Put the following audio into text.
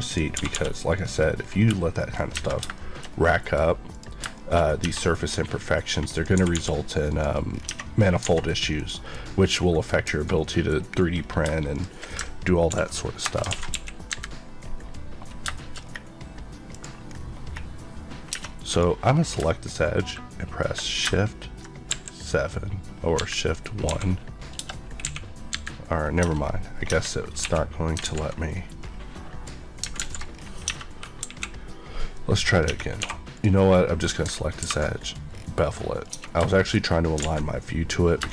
seat, because like I said, if you let that kind of stuff rack up, these surface imperfections, they're going to result in manifold issues, which will affect your ability to 3D print and do all that sort of stuff. So I'm going to select this edge and press Shift 7 or Shift 1. Or never mind, I guess it's not going to let me. Let's try that again. You know what, I'm just going to select this edge, bevel it. I was actually trying to align my view to it